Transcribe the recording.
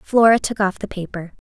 Flora took off the paper.